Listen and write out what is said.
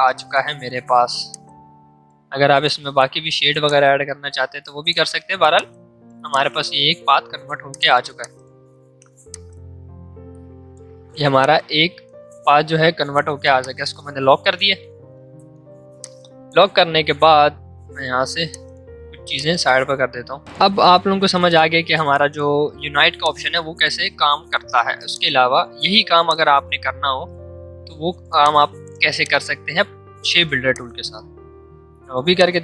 आ चुका है मेरे पास। अगर आप इसमें बाकी भी शेड वगैरह ऐड करना चाहते हैं तो वो भी कर सकते हैं। बहरहाल हमारे पास ये एक पाथ कन्वर्ट होके आ चुका है। ये हमारा एक पाथ जो है कन्वर्ट होके आ जाएगा। इसको मैंने लॉक कर दिया। लॉक करने के बाद मैं यहाँ से कुछ चीज़ें साइड पर कर देता हूँ। अब आप लोगों को समझ आ गया कि हमारा जो यूनाइट का ऑप्शन है वो कैसे काम करता है। उसके अलावा यही काम अगर आपने करना हो तो वो काम आप कैसे कर सकते हैं शेप बिल्डर टूल के साथ, वो भी करके